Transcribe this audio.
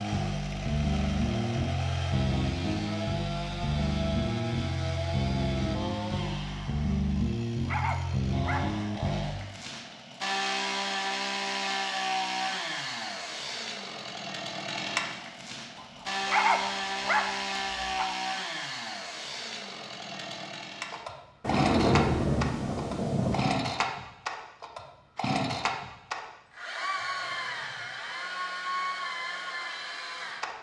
(no speech)